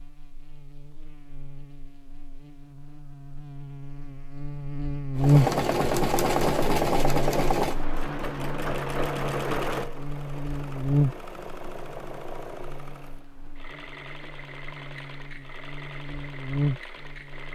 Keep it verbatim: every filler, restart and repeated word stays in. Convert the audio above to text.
(no speech)